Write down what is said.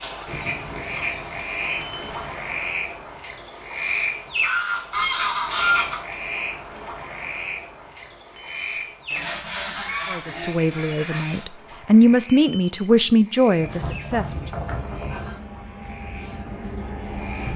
This to Waverley overnight, and you must meet me to wish me joy of the success which I will.